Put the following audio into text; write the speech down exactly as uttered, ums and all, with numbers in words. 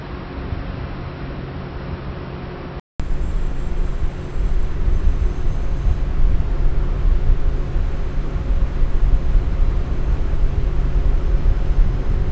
(no speech)